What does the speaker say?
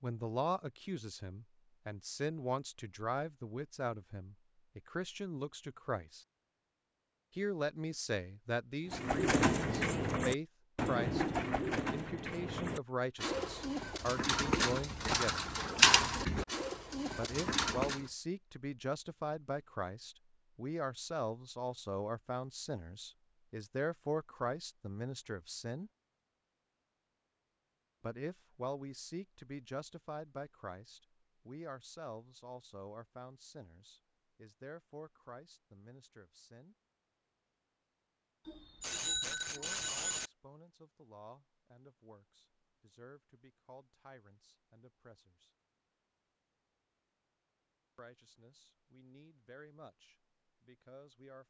When the law accuses him, and sin wants to drive the wits out of him, a Christian looks to Christ. Here let me say that these three things, faith, Christ, and imputation of righteousness, are to be joined together. But if, while we seek to be justified by Christ, we ourselves also are found sinners, is therefore Christ the minister of sin? But if, while we seek to be justified by Christ, we ourselves also are found sinners, is therefore Christ the minister of sin? Therefore all exponents of the law and of works deserve to be called tyrants and oppressors. Righteousness we need very much, because we are